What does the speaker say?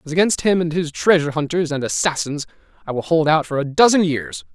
As against him and his treasure hunters and assassins, I will hold out for 12 years.